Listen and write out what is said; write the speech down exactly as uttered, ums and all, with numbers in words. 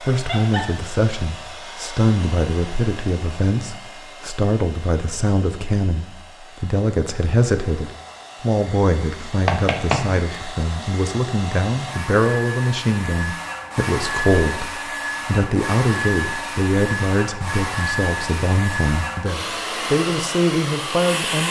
First moments of the session, stunned by the rapidity of events, startled by the sound of cannon, the delegates had hesitated. A small boy had climbed up the side of the thing and was looking down the barrel of a machine gun. It was cold, and at the outer gate, the Red Guards had built themselves a bonfire there. They will say we have fired